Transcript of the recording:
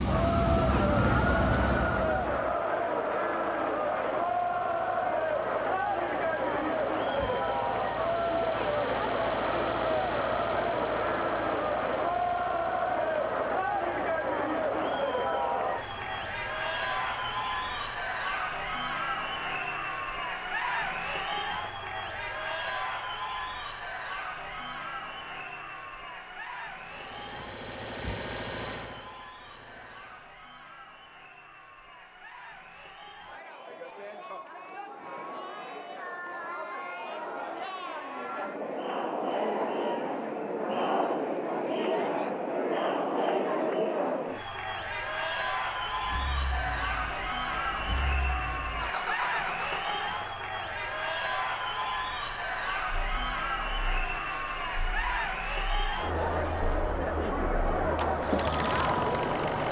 (no speech)